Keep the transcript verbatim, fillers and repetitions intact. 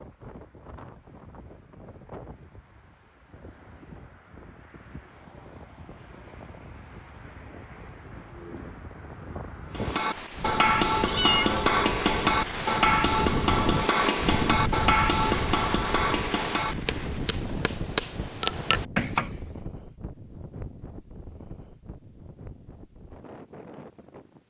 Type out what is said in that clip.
(no speech)